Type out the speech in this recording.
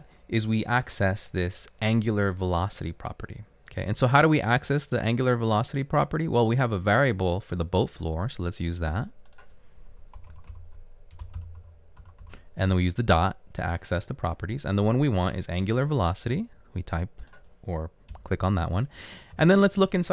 is we access this angular velocity property. Okay, and so how do we access the angular velocity property? Well, we have a variable for the boat floor, so let's use that. And then we use the dot to access the properties. And the one we want is angular velocity. We type or click on that one. And then let's look inside